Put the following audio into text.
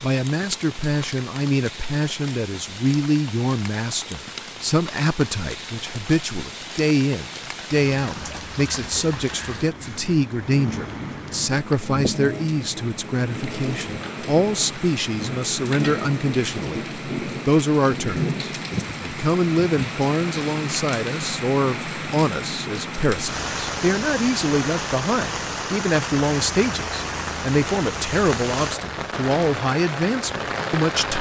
By a master passion, I mean a passion that is really your master. Some appetite which habitually, day in, day out, makes its subjects forget fatigue or danger, sacrifice their ease to its gratification. All species must surrender unconditionally. Those are our terms. And come and live in barns alongside us, or on us, as parasites. They are not easily left behind, even after long stages, and they form a terrible obstacle to all high advancement. Too much